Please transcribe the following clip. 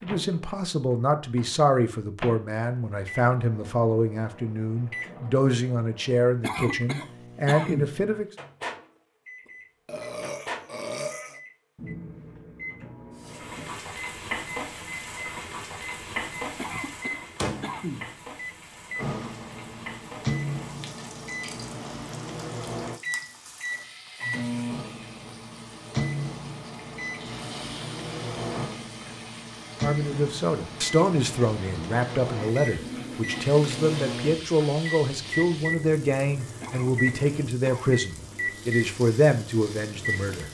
It was impossible not to be sorry for the poor man when I found him the following afternoon, dozing on a chair in the kitchen, and in a fit of carbonate of soda. A stone is thrown in, wrapped up in a letter, which tells them that Pietro Longo has killed one of their gang and will be taken to their prison. It is for them to avenge the murder.